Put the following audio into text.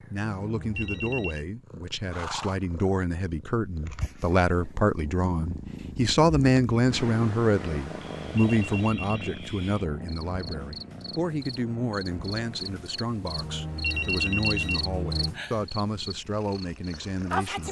Now, looking through the doorway, which had a sliding door and a heavy curtain, the latter partly drawn, he saw the man glance around hurriedly, moving from one object to another in the library. Or he could do more than glance into the strongbox. There was a noise in the hallway. He saw Thomas Ostrello make an examination of